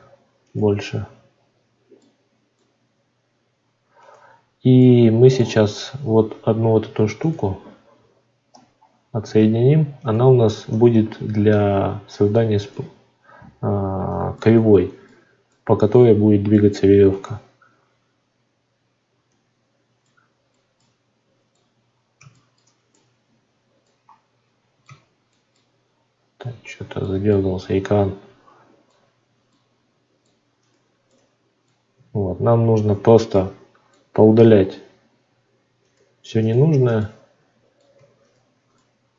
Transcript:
больше. И мы сейчас вот одну вот эту штуку отсоединим. Она у нас будет для создания кривой, по которой будет двигаться веревка. Так, что-то задергался экран. Вот, нам нужно просто поудалять все ненужное.